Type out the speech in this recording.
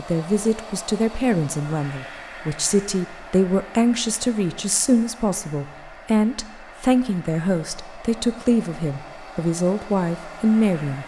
Their visit was to their parents in London, which city they were anxious to reach as soon as possible, and, thanking their host, they took leave of him, of his old wife and Marion,